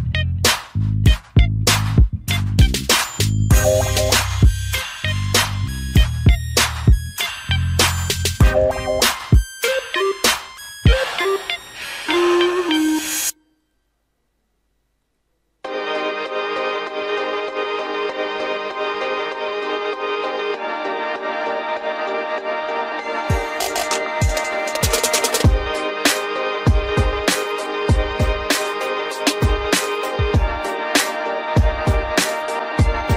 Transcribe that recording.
(no speech)